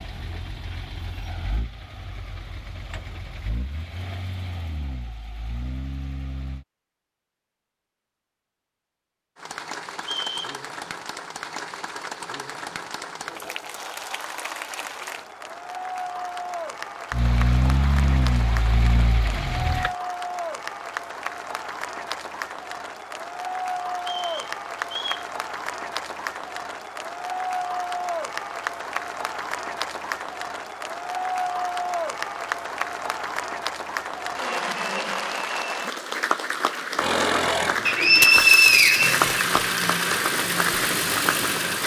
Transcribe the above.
(no speech)